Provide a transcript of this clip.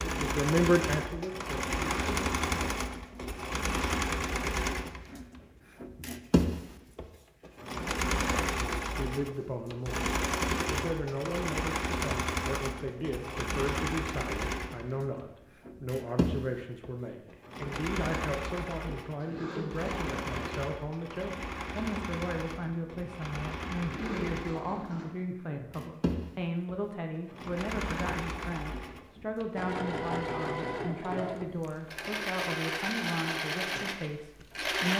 Remembered afterwards. Upon the moment. If ever no one noticed the time, or if they did, preferred to be silent, I know not. No observations were made. Indeed, I felt somewhat inclined to congratulate myself on the change. Then Mr. Roy will find you a place somewhere, and in a few years you will all come to hear you play in public. Aim, little Teddy, who had never forgotten his friend, struggled down from his father's arms and trotted to the door, looked out over the sunny lawn of the wistful face, and